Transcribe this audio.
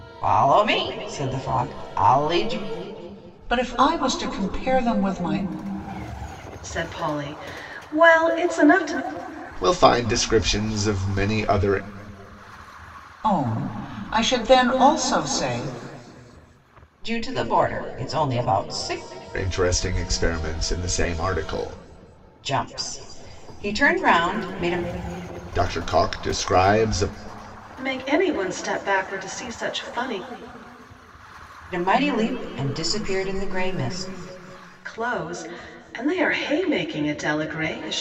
"Follow me," said the frog. "I'll lead you." "But if I was to compare them with my—" said Polly. "Well, it's enough to—" "We'll find descriptions of many other—" "own. I should then also say—" "Due to the border, it's only about 6 interesting experiments in the same article." Jumps. He turned round, made him. Dr. Cocke describes a— make anyone step backward to see such funny— a mighty leap and disappeared in the gray mist. "Clothes, and they are haymaking, Adela Gray,